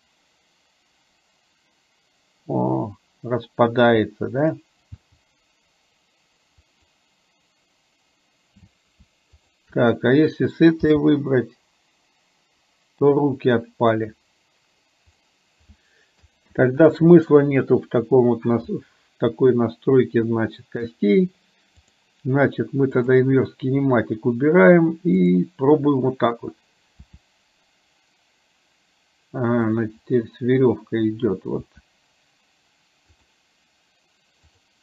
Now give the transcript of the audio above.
О, распадается, да? Так, а если с этой выбрать, то руки отпали. Тогда смысла нету в такой настройке, значит, костей. Значит, мы тогда инверс кинематик убираем и пробуем вот так вот. Ага, теперь с веревкой идет. Вот.